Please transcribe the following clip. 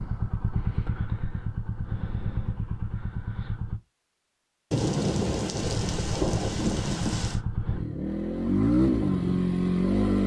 (no speech)